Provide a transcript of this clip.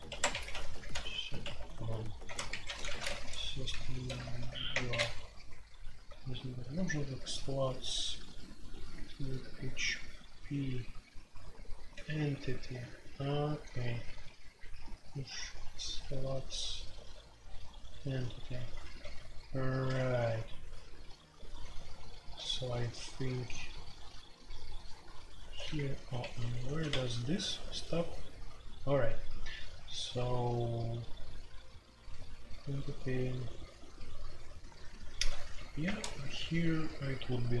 Może w sytuacji PHP entity, okay, slots entity, right, so I think here, oh, where does this stop? Alright, so entity, yeah, here it would be